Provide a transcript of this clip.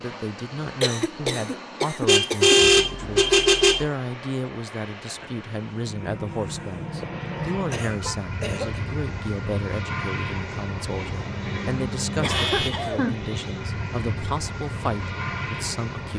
that they did not know who had authorized the movement of the troops. Their idea was that a dispute had risen at the horse guards. The ordinary sapper was a great deal better educated than the common soldier, and they discussed the particular conditions of the possible fight with some accused.